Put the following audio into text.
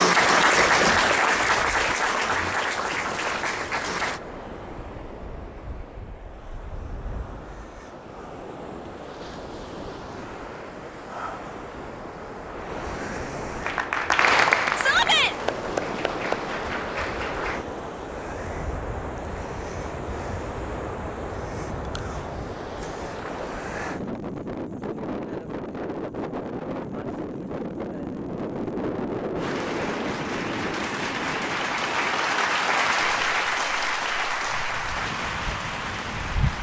(no speech)